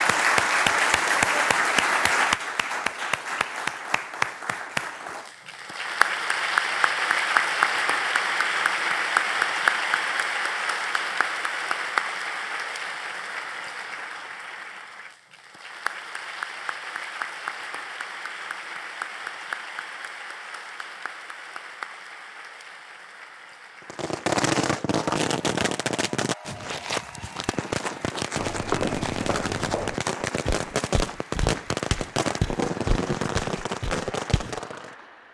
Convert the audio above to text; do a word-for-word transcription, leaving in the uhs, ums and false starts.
(no speech)